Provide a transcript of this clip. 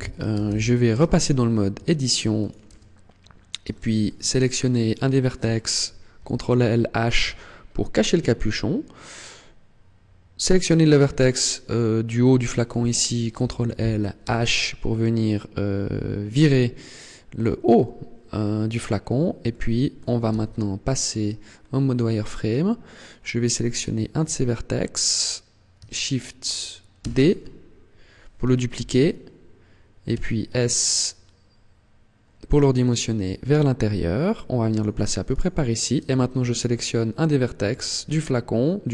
je vais repasser dans le mode édition et puis sélectionner un des vertex, CTRL H pour cacher le capuchon. Sélectionner le vertex du haut du flacon ici, CTRL H pour venir virer le haut du flacon. Et puis on va maintenant passer en mode wireframe. Je vais sélectionner un de ces vertex, Shift D pour le dupliquer, et puis S pour le redimensionner vers l'intérieur. On va venir le placer à peu près par ici. Et maintenant je sélectionne un des vertex du flacon,